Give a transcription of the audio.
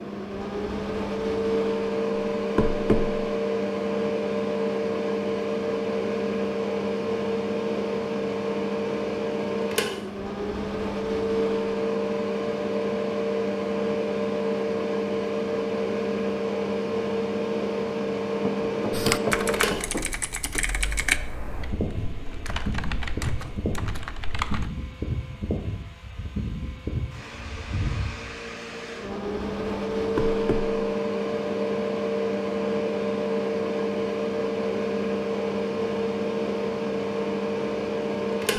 (no speech)